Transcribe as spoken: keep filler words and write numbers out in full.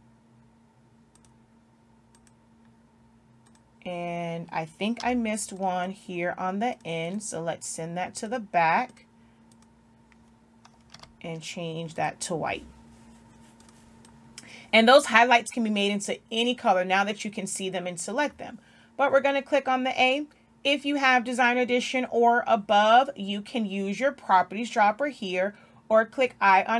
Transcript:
And I think I missed one here on the end, so let's send that to the back and change that to white. And those highlights can be made into any color now that you can see them and select them. But we're going to click on the A. If you have Designer Edition or above, you can use your properties dropper here or click I on